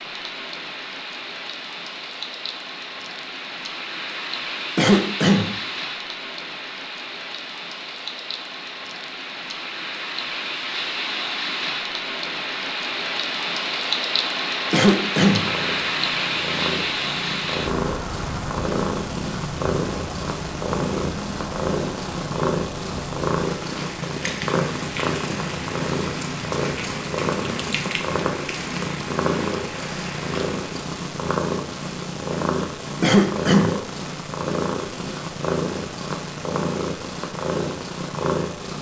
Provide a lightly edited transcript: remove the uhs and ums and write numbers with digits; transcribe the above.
(no speech)